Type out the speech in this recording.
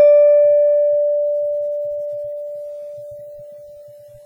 (no speech)